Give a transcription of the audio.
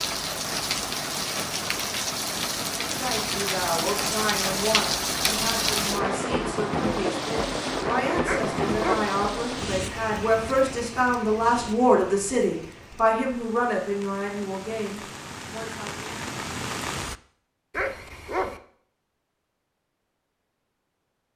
Thank you, thou wert thine and one, and hast in my seed so previously. My ancestors and I our birthplace had, where first is found the last ward of the city, by him who runneth in your annual game.